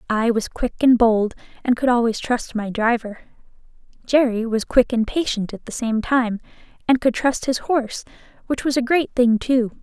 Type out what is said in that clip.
I was quick and bold and could always trust my driver. Jerry was quick and patient at the same time and could trust his horse, which was a great thing too.